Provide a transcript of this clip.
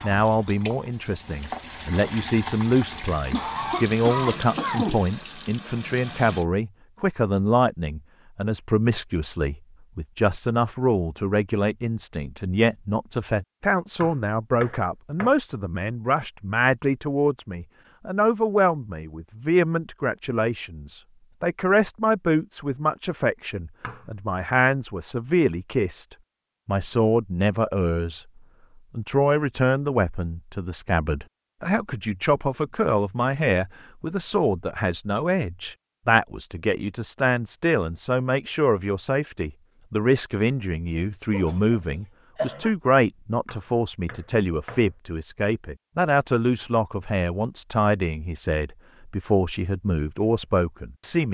Now I'll be more interesting and let you see some loose play, giving all the cuts and points, infantry and cavalry, quicker than lightning and as promiscuously, with just enough rule to regulate instinct and yet not to fet. Council now broke up, and most of the men rushed madly towards me and overwhelmed me with vehement gratulations. They caressed my boots with much affection, and my hands were severely kissed. My sword never errs, and Troy returned the weapon to the scabbard. How could you chop off a curl of my hair with a sword that has no edge? That was to get you to stand still and so make sure of your safety. The risk of injuring you through your moving was too great not to force me to tell you a fib to escape it. That outer loose lock of hair wants tidying, he said, before she had moved or spoken. See me